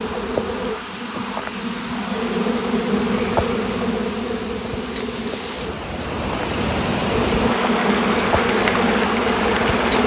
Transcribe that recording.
(no speech)